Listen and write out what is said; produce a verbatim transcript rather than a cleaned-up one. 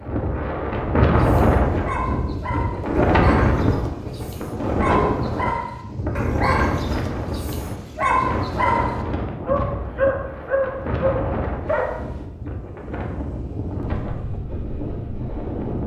(no speech)